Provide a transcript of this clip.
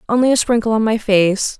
only a sprinkle on my face.